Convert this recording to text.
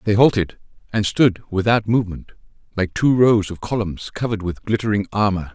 They halted and stood without movement, like two rows of columns covered with glittering armor.